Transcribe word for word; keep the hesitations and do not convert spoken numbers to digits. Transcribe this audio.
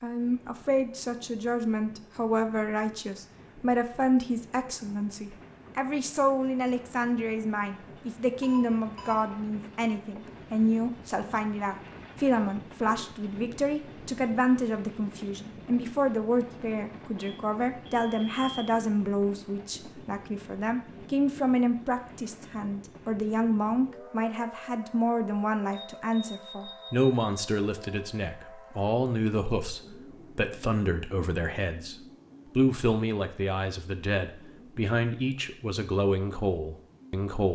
I'm afraid such a judgment, however righteous, might offend His Excellency. Every soul in Alexandria is mine, if the kingdom of God means anything, and you shall find it out. Philammon, flushed with victory, took advantage of the confusion, and before the worthy pair could recover, dealt them half a dozen blows which, luckily for them, came from an unpracticed hand, or the young monk might have had more than one life to answer for. No monster lifted its neck. All knew the hoofs that thundered over their heads. Blue filmy like the eyes of the dead, behind each was a glowing coal. coal.